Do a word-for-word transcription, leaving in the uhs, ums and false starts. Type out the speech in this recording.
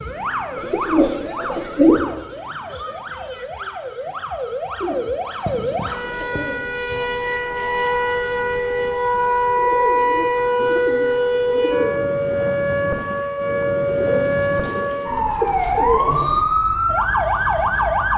(no speech)